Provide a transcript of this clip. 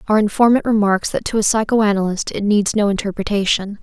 Our informant remarks that to a psychoanalyst it needs no interpretation.